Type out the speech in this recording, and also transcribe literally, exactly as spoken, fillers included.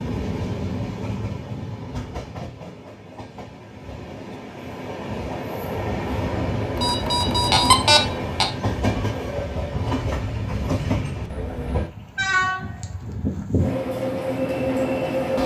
(no speech)